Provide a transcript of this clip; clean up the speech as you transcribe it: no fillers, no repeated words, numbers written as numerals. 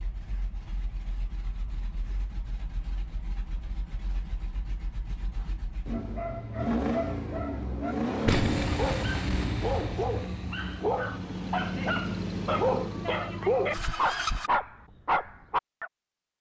(no speech)